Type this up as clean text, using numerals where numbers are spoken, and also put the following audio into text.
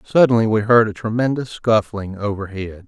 Suddenly we heard a tremendous scuffling overhead.